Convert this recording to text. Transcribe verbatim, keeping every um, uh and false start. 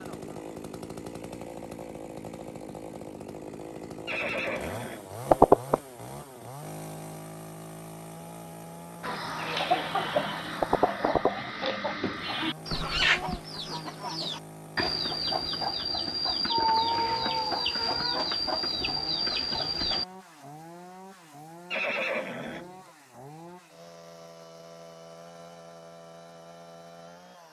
(no speech)